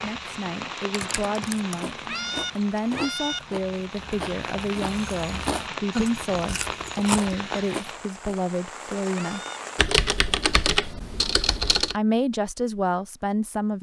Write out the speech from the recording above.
Next night it was broad moonlight, and then he saw clearly the figure of a young girl, weeping sore, and knew that it was his beloved Florina. "I may just as well spend some of